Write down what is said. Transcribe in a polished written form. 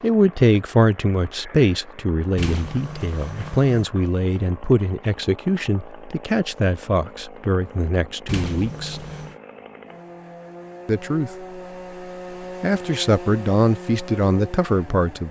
It would take far too much space to relate in detail the plans we laid and put in execution to catch that fox during the next 2 weeks. The truth. After supper, Don feasted on the tougher parts of